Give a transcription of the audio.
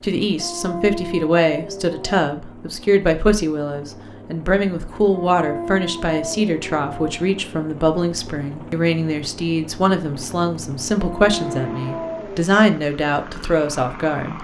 To the east, some 50 feet away, stood a tub, obscured by pussy willows, and brimming with cool water furnished by a cedar trough which reached from the bubbling spring. Reining their steeds, one of them slung some simple questions at me, designed, no doubt, to throw us off guard.